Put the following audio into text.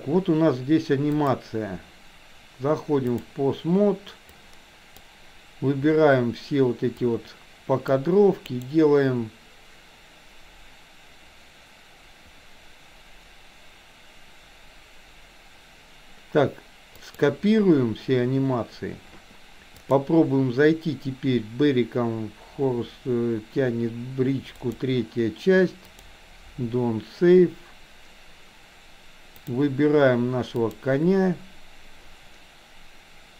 Вот у нас здесь анимация. Заходим в PostMod. Выбираем все вот эти вот покадровки. Делаем так. Скопируем все анимации. Попробуем зайти теперь Бериком в Хорст тянет бричку 3-я часть. Don't Save. Выбираем нашего коня.